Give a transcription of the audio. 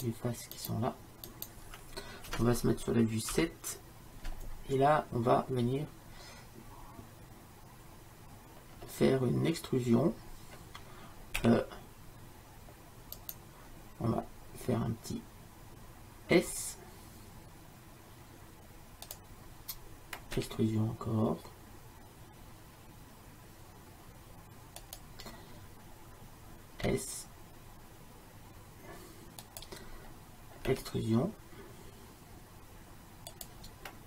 les faces qui sont là. On va se mettre sur la vue 7. Et là, on va venir faire une extrusion. On va faire un petit S. Extrusion encore. S. Extrusion.